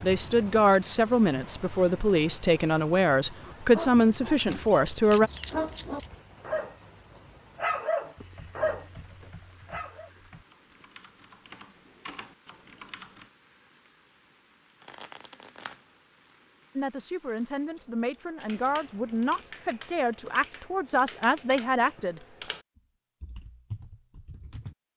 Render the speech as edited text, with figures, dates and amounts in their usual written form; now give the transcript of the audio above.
They stood guard several minutes before the police, taken unawares, could summon sufficient force to arrest. That the superintendent, the matron, and guards would not have dared to act towards us as they had acted.